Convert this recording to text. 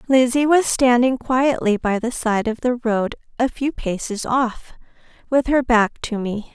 Lizzie was standing quietly by the side of the road a few paces off, with her back to me.